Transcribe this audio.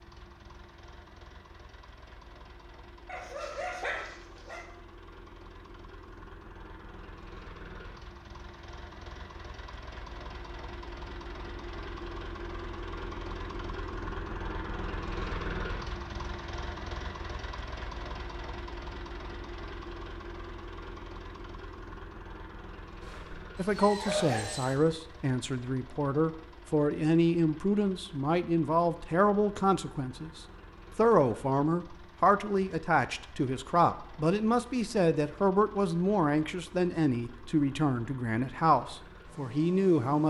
Difficult to say, Cyrus, answered the reporter, for any imprudence might involve terrible consequences. Thorough farmer, heartily attached to his crop, but it must be said that Herbert was more anxious than any to return to Granite House, for he knew how much